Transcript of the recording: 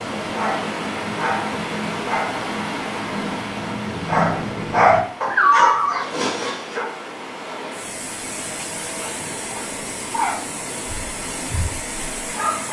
(no speech)